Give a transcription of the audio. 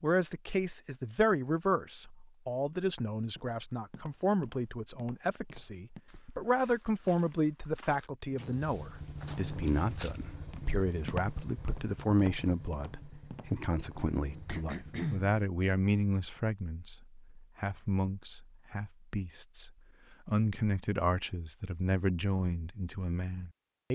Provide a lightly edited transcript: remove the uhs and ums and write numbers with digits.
whereas the case is the very reverse. All that is known is grasped not conformably to its own efficacy, but rather conformably to the faculty of the knower. If this be not done, the period is rapidly put to the formation of blood, and consequently to life. Without it we are meaningless fragments, half monks, half beasts, unconnected arches that have never joined into a man.